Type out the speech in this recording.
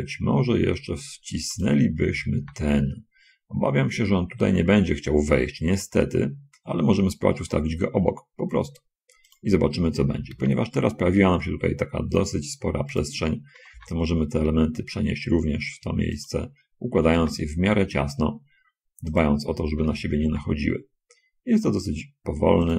Być może jeszcze wcisnęlibyśmy ten. Obawiam się, że on tutaj nie będzie chciał wejść, niestety, ale możemy spróbować ustawić go obok, po prostu. I zobaczymy, co będzie. Ponieważ teraz pojawiła nam się tutaj taka dosyć spora przestrzeń, to możemy te elementy przenieść również w to miejsce, układając je w miarę ciasno, dbając o to, żeby na siebie nie nachodziły. Jest to dosyć powolny